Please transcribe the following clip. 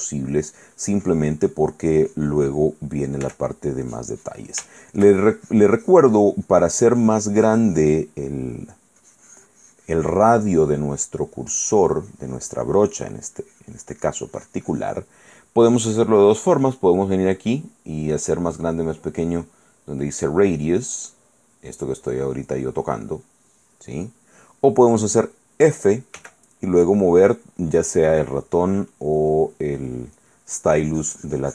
posibles, simplemente porque luego viene la parte de más detalles. Le recuerdo, para hacer más grande el radio de nuestro cursor, de nuestra brocha en este caso particular, podemos hacerlo de dos formas. Podemos venir aquí y hacer más grande, más pequeño, donde dice Radius, esto que estoy ahorita yo tocando, ¿sí? O podemos hacer F y luego mover ya sea el ratón o el stylus de la